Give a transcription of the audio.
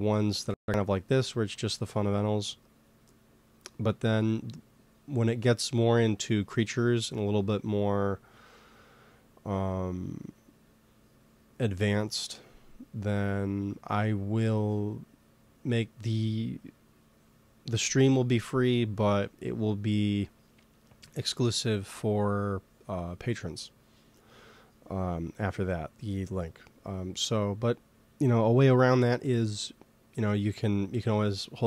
ones that are kind of like this, where it's just the fundamentals. But then when it gets more into creatures and a little bit more advanced, then I will make the stream will be free, but it will be exclusive for patrons after that, the link. But you know, a way around that is, you know, you can always hold